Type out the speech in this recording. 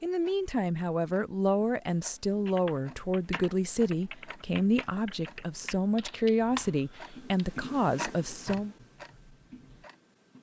In the meantime, however, lower and still lower toward the goodly city came the object of so much curiosity and the cause of so